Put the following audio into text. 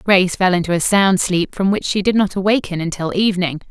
Grace fell into a sound sleep from which she did not awaken until evening.